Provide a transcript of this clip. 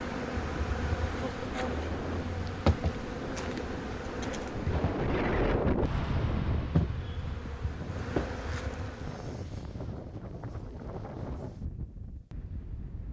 (no speech)